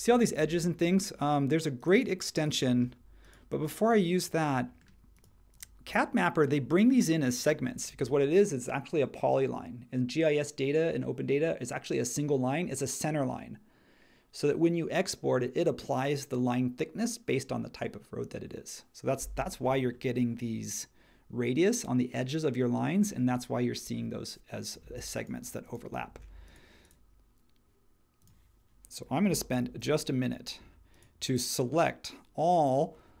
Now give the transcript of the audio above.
See all these edges and things? There's a great extension, but before I use that, CapMapper, they bring these in as segments because what it is actually a polyline. And GIS data and open data is actually a single line. It's a center line. So that when you export it, it applies the line thickness based on the type of road that it is. So that's why you're getting these radius on the edges of your lines, and that's why you're seeing those as segments that overlap. So I'm going to spend just a minute to select all